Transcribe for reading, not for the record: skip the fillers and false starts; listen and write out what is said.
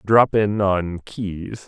drop in on keys.